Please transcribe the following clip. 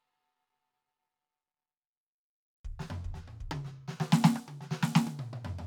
(no speech)